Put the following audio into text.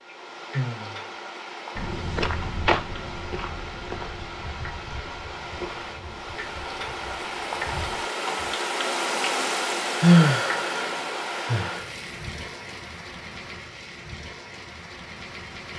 (no speech)